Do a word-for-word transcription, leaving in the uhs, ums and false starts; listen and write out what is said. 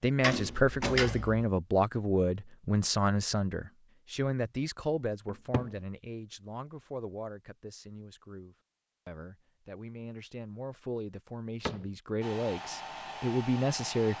They match as perfectly as the grain of a block of wood when sawn asunder, showing that these coal beds were formed at an age long before the water cut this sinuous groove. However, that we may understand more fully the formation of these greater lakes, it will be necessary